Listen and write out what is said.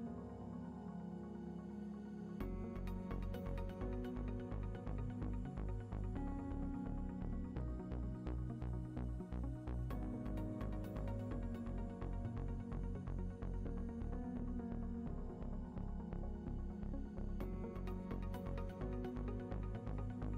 (no speech)